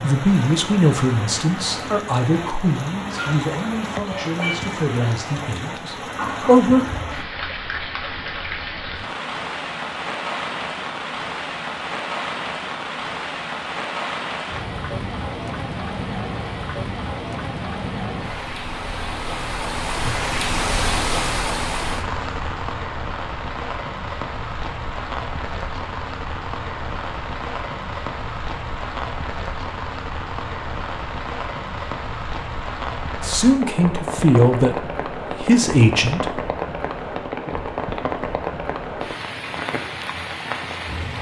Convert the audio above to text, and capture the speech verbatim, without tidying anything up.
The bees, we know for instance, are either queens, whose only function is to fertilize the eggs, or workers. Soon came to feel that his agent